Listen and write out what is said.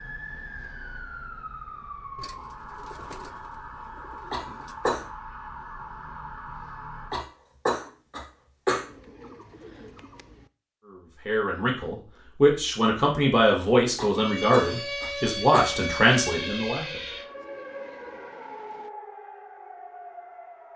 Hair and wrinkle, which, when accompanied by a voice goes unregarded, is watched and translated in the Latin.